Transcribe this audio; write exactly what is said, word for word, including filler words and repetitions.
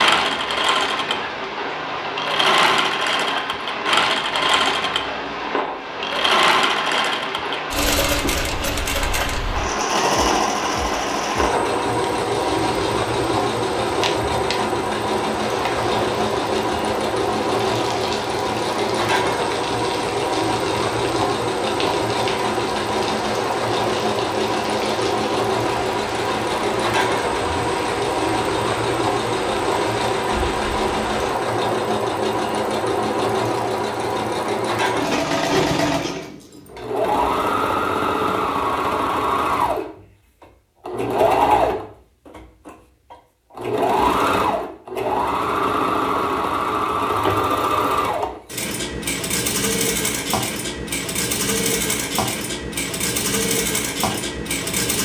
(no speech)